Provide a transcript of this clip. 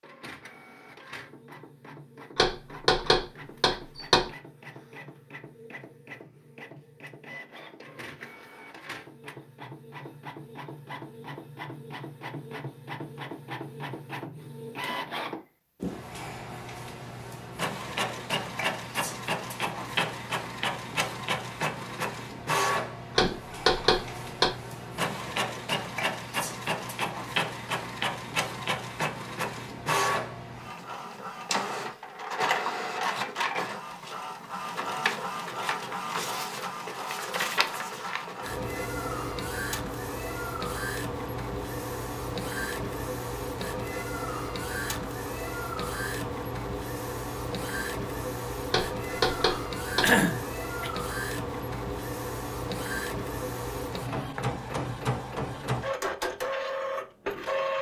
(no speech)